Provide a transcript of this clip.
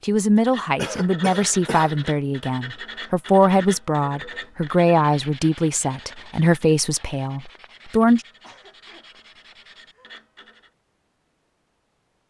She was a middle height and would never see 5 and 30 again. Her forehead was broad, her gray eyes were deeply set, and her face was pale. Thorne